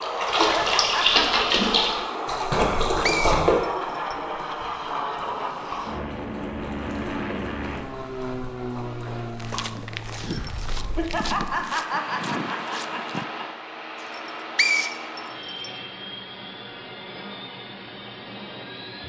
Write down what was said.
(no speech)